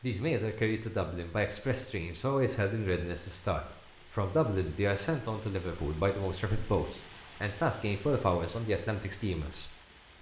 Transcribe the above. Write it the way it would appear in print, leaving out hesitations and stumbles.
These males are carried to Dublin by express trains always held in readiness to start. From Dublin, they are sent on to Liverpool by the most rapid boats, and fast gain full of hours on the Atlantic steamers.